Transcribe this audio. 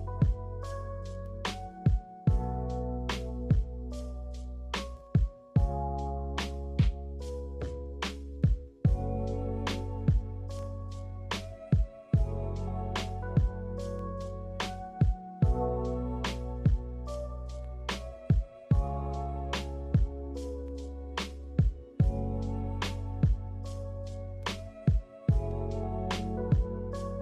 (no speech)